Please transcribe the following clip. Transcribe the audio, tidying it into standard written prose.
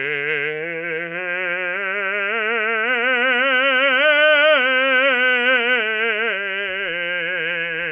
(no speech)